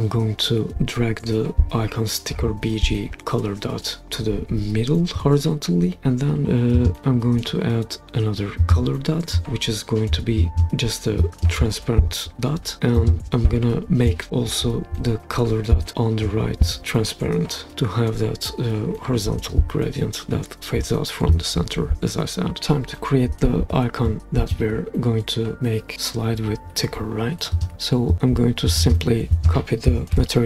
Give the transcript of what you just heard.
I'm going to drag the icon sticker BG color dot to the middle horizontally, and then I'm going to add another color dot, which is going to be just a transparent dot, and I'm gonna make also the color dot on the right transparent to have that horizontal gradient that fades out from the center. As I said, time to create the icon that we're going to make slide with ticker, right? So I'm going to simply copy the material